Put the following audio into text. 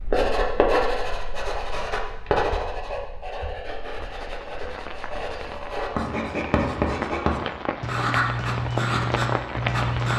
(no speech)